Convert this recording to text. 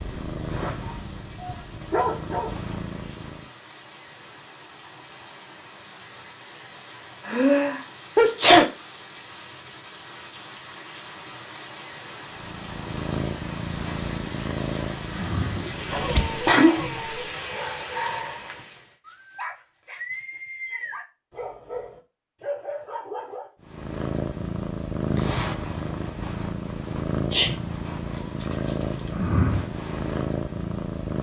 (no speech)